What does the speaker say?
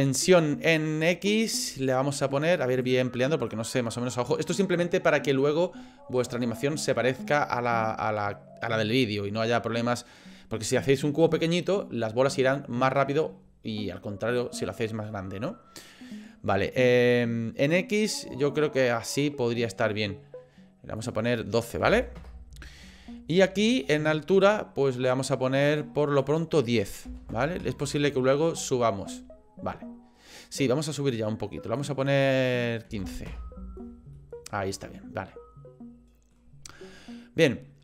Tensión en X, le vamos a poner, a ver, bien empleando, porque no sé, más o menos a ojo. Esto simplemente para que luego vuestra animación se parezca a la del vídeo y no haya problemas. Porque si hacéis un cubo pequeñito, las bolas irán más rápido y al contrario si lo hacéis más grande, ¿no? Vale, en X yo creo que así podría estar bien. Le vamos a poner 12, ¿vale? Y aquí en altura pues le vamos a poner por lo pronto 10, ¿vale? Es posible que luego subamos. Vale. Sí, vamos a subir ya un poquito. Le vamos a poner 15. Ahí está bien, vale. Bien,